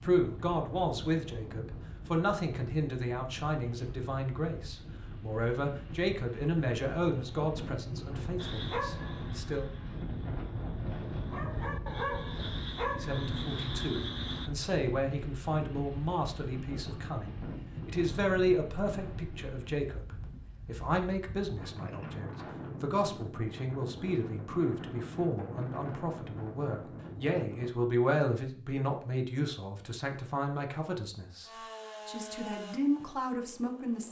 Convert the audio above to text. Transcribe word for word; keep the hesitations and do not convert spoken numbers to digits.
True, God was with Jacob, for nothing can hinder the outshinings of divine grace. Moreover, Jacob in a measure owns God's presence and faithfulness. Still, seven to forty-two, and say where he can find a more masterly piece of cunning. It is verily a perfect picture of Jacob. If I make business my object, the gospel preaching will speedily prove to be formal and unprofitable work. Yea, it will be well if it be not made use of to sanctify my covetousness. 'Tis to that dim cloud of smoke in the